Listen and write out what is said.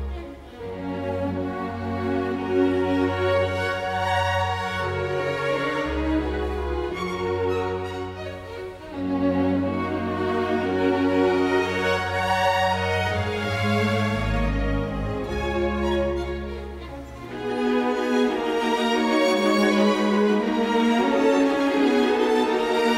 (no speech)